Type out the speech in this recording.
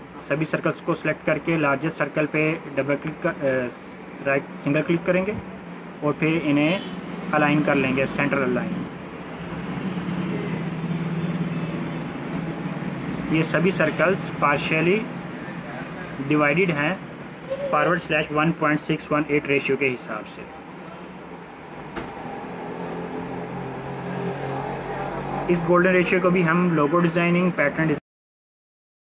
सभी सर्कल्स को सिलेक्ट करके लार्जेस्ट सर्कल पे डबल क्लिक सिंगल क्लिक करेंगे और फिर इन्हें अलाइन कर लेंगे, सेंटर अलाइन। ये सभी सर्कल्स पार्शियली डिवाइडेड हैं /1.618 रेशियो के हिसाब से। इस गोल्डन रेशियो को भी हम लोगो डिज़ाइनिंग, पैटर्न